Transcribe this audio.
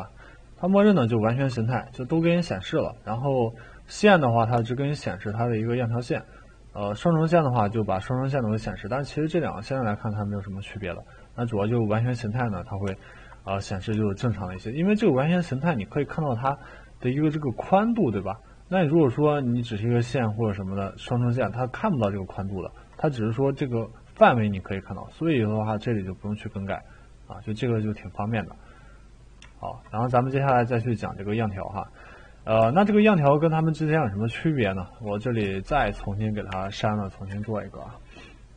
它默认的就完全形态就都给你显示了，然后线的话它只给你显示它的一个样条线，双重线的话就把双重线都会显示，但其实这两个现在来看它没有什么区别的。那主要就完全形态呢，它会显示就是正常的一些，因为这个完全形态你可以看到它的一个这个宽度，对吧？那如果说你只是一个线或者什么的双重线，它看不到这个宽度的，它只是说这个范围你可以看到，所以的话这里就不用去更改啊，就这个就挺方便的。好，然后咱们接下来再去讲这个样条哈，那这个样条跟它们之间有什么区别呢？我这里再重新给它删了，重新做一个啊。